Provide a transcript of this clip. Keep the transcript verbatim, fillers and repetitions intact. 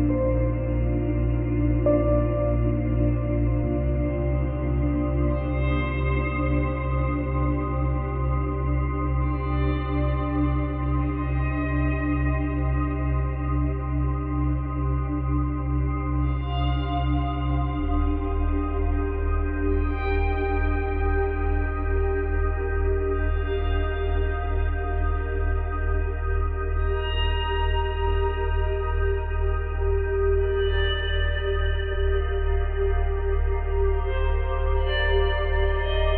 (no speech)